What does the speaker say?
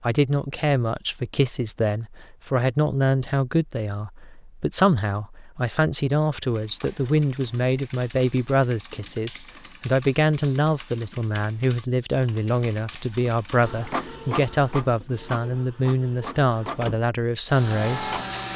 I did not care much for kisses then, for I had not learned how good they are, but somehow I fancied afterwards that the wind was made of my baby brother's kisses, and I began to love the little man who had lived only long enough to be our brother and get up above the sun and the moon and the stars by the ladder of sun rays.